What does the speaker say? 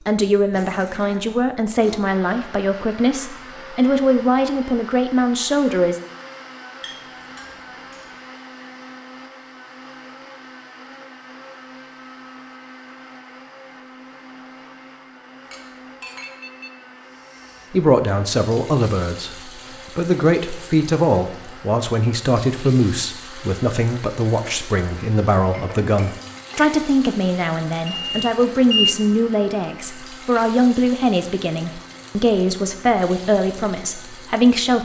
And do you remember how kind you were, and saved my life by your quickness, and went away riding upon the great man's shoulder as... He brought down several other birds, but the great feat of all was when he started for Moose with nothing but the watch spring in the barrel of the gun. Try to think of me now and then, and I will bring you some new-laid eggs, for our young blue hen is beginning. Gaze was fair with early promise, having sheltered